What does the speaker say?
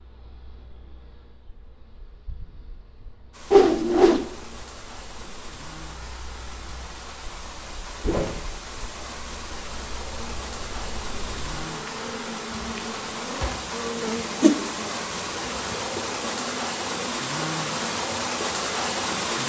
(no speech)